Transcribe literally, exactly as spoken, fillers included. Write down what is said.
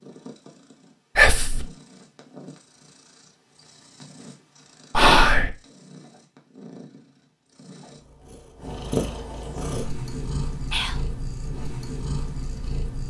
F I L